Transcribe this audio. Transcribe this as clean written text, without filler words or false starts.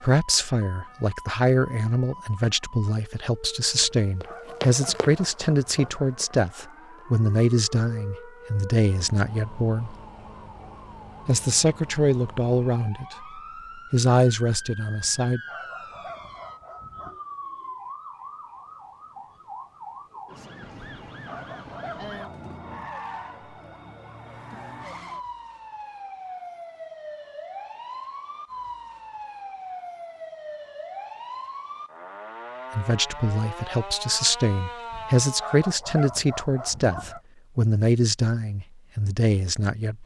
Perhaps fire, like the higher animal and vegetable life it helps to sustain, has its greatest tendency towards death when the night is dying and the day is not yet born. As the secretary looked all around it, his eyes rested on a side. And vegetable life it helps to sustain has its greatest tendency towards death when the night is dying and the day is not yet born.